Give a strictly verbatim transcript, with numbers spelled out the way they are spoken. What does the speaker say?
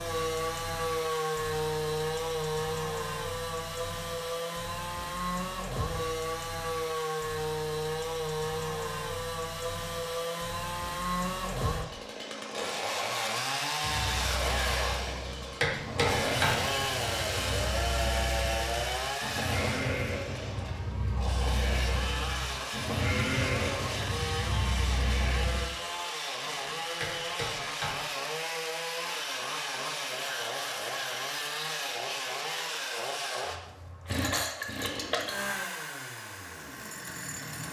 (no speech)